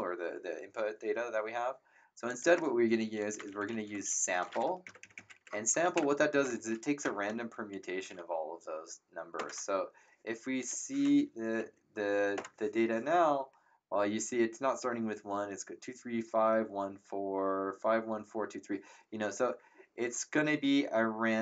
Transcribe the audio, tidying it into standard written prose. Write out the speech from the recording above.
or the input data that we have. So instead what we're going to use is we're going to use sample. And sample, what that does is it takes a random permutation of all of those numbers. So if we see the data now, well, you see it's not starting with 1, it's got 2, 3, 5, 1, 4, 5, 1, 4, 2, 3. You know, so it's going to be a random